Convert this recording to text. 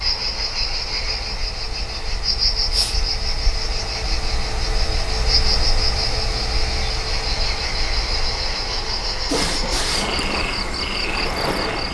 (no speech)